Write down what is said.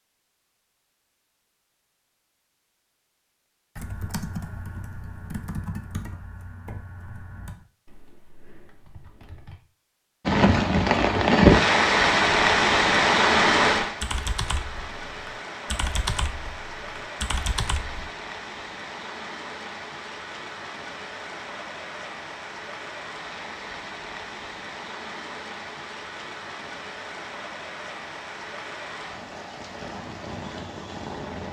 (no speech)